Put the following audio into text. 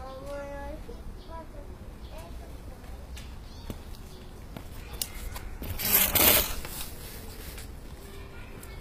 (no speech)